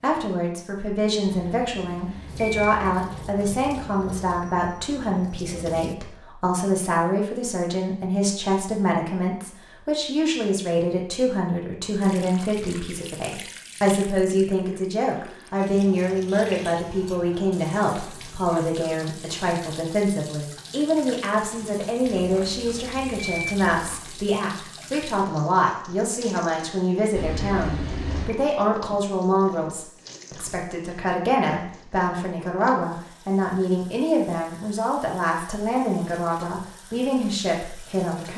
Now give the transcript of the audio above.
Afterwards, for provisions and victualling, they draw out of the same common stock about 200 pieces of 8, also the salary for the surgeon and his chest of medicaments, which usually is rated at 200 or 250 pieces of 8. I suppose you think it's a joke, our being nearly murdered by the people we came to help, Paula began, a trifle defensively. Even in the absence of any natives, she used her handkerchief to mask the act. We've taught them a lot. You'll see how much when you visit their town. But they aren't cultural mongrels. Expected to Cartagena, bound for Nicaragua, and not meeting any of them, resolved at last to land in Nicaragua, leaving his ship hid on the